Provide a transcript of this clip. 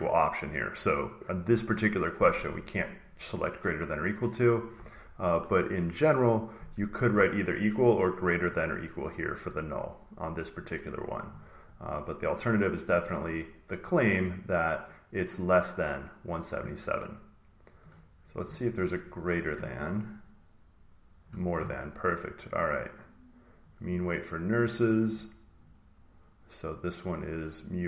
option here. So on this particular question, we can't select greater than or equal to, but in general, you could write either equal or greater than or equal here for the null on this particular one. But the alternative is definitely the claim that it's less than 177. So let's see if there's a greater than, more than, perfect. All right, mean weight for nurses. So this one is mu